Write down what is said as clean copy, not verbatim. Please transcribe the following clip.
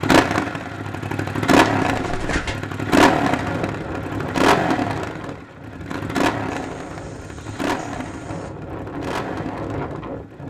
(no speech)